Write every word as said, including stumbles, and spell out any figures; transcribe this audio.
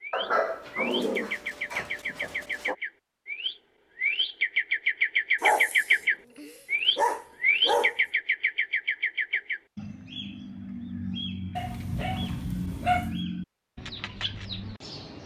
(no speech)